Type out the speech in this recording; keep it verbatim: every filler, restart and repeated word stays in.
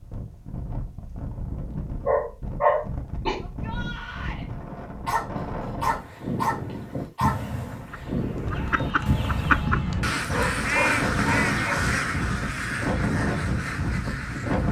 (no speech)